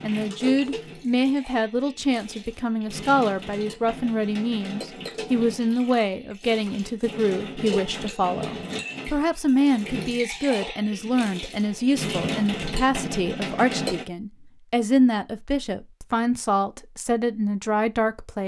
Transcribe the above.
and though Jude may have had little chance of becoming a scholar by these rough and ready means, he was in the way of getting into the groove he wished to follow. Perhaps a man could be as good and as learned and as useful in the capacity of archdeacon as in that of bishop. Find salt, set it in a dry, dark place,